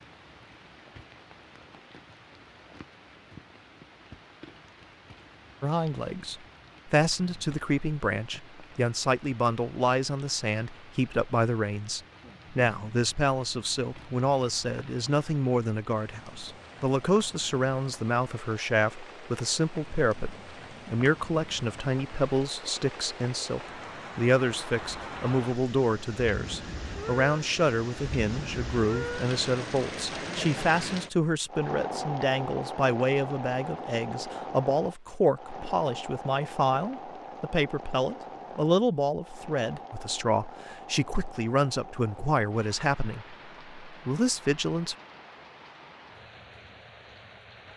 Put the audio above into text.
Her hind legs. Fastened to the creeping branch, the unsightly bundle lies on the sand heaped up by the rains. Now, this palace of silk, when all is said, is nothing more than a guardhouse. The Lycosa surrounds the mouth of her shaft with a simple parapet, a mere collection of tiny pebbles, sticks, and silk. The others fix a movable door to theirs, a round shutter with a hinge, a groove, and a set of bolts. She fastens to her spinnerets and dangles, by way of a bag of eggs, a ball of cork polished with my file, a paper pellet, a little ball of thread with a straw. She quickly runs up to inquire what is happening. Will this vigilance